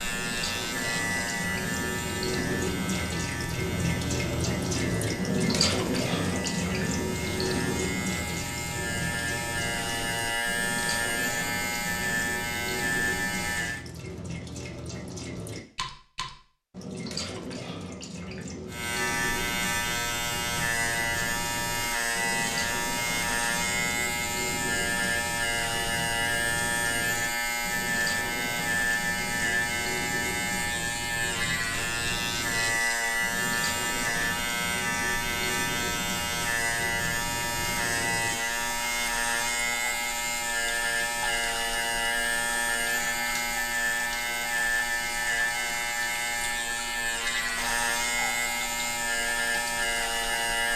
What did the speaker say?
(no speech)